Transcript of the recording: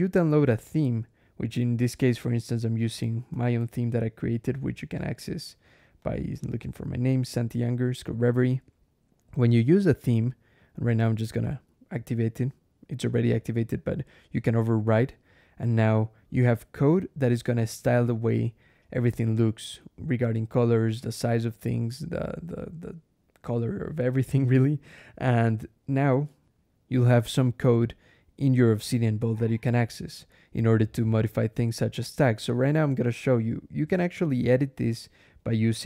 you download a theme, which in this case, for instance, I'm using my own theme that I created, which you can access by looking for my name, Santi Younger, Scott Reverie. When you use a theme, and right now I'm just gonna activate it. It's already activated, but you can override. And now you have code that is gonna style the way everything looks regarding colors, the size of things, the color of everything really. And now you'll have some code in your Obsidian build that you can access in order to modify things such as tags. So right now I'm gonna show you, you can actually edit this by using